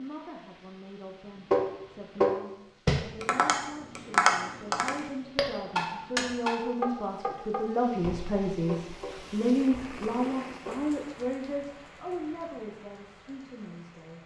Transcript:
Mother had one made of them, said the man. They carried into the garden to fill the old woman's basket with the loveliest posies. Lilies, lilacs, violets, roses. Oh, never is there a sweeter nose.